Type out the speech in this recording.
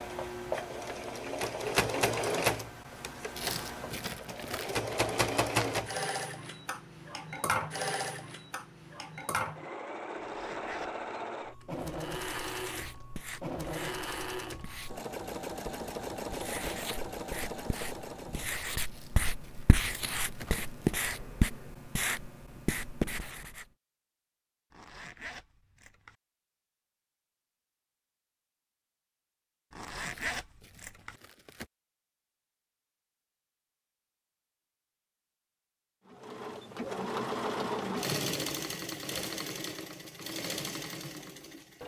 (no speech)